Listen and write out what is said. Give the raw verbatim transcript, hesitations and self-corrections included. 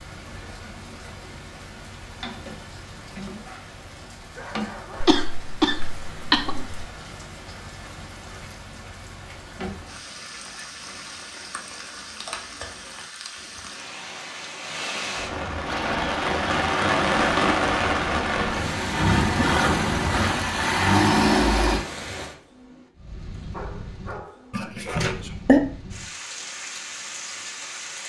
(no speech)